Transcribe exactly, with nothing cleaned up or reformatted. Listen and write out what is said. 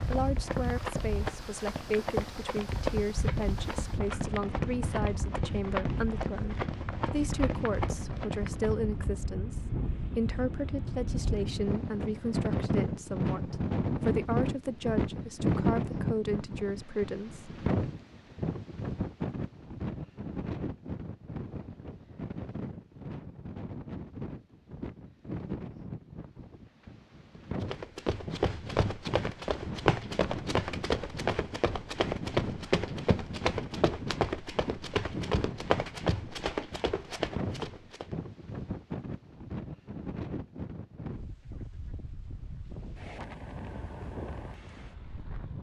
The large square of space was left vacant between the tiers of benches placed along three sides of the chamber and the throne. These two courts, which are still in existence, interpreted legislation and reconstructed it somewhat, for the art of the judge is to carve the code into jurisprudence.